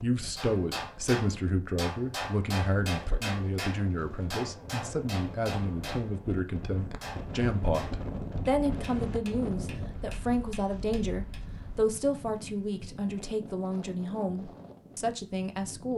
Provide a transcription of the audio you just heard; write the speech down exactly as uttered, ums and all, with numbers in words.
"You stow it," said Mister Hoopdriver, looking hard and threateningly at the junior apprentice, and suddenly adding in a tone of bitter contempt, "Jam-pot." Then had come the good news that Frank was out of danger, though still far too weak to undertake the long journey home. Such a thing as school